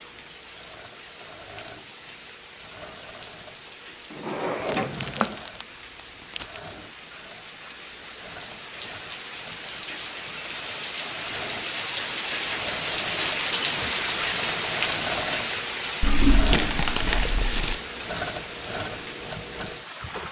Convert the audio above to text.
(no speech)